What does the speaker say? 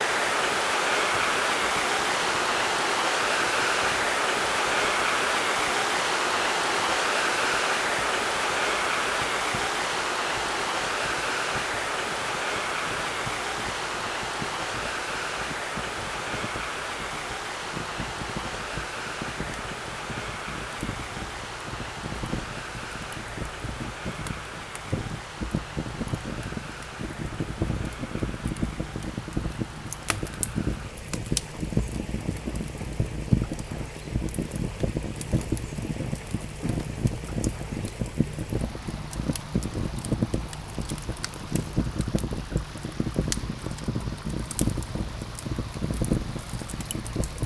(no speech)